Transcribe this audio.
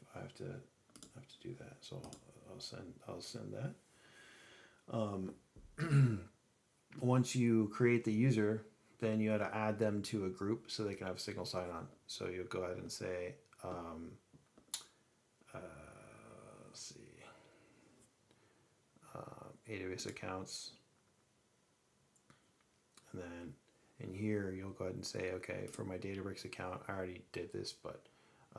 I have to do that. So I'll send that. Once you create the user, then you have to add them to a group so they can have a single sign-on. So you'll go ahead and say, let's see, AWS accounts, and then in here you'll go ahead and say, okay, for my Databricks account, I already did this, but